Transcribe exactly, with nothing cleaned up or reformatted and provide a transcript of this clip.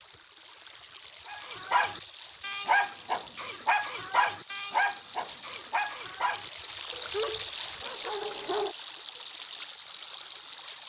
(no speech)